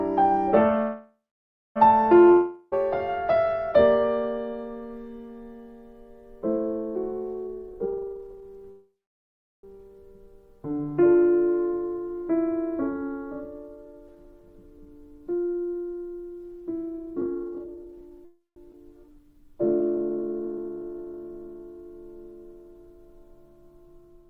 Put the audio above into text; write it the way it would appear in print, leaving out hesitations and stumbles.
(no speech)